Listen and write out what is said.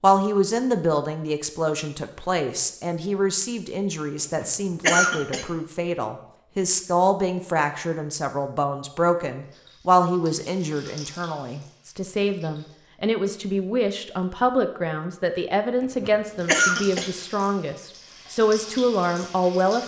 While he was in the building the explosion took place, and he received injuries that seemed likely to prove fatal, his skull being fractured and several bones broken, while he was injured internally. To save them, and it was to be wished on public grounds that the evidence against them should be of the strongest, so as to alarm all well